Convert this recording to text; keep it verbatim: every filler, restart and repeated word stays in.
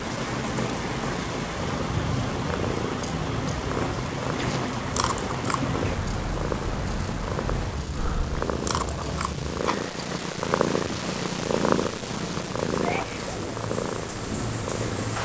(no speech)